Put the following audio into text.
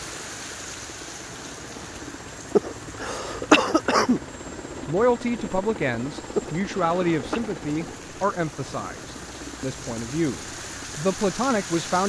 Loyalty to public ends, mutuality of sympathy are emphasized. This point of view. The Platonic was founded